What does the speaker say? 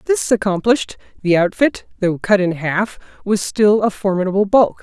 This accomplished, the outfit, though cut in half, was still a formidable bulk.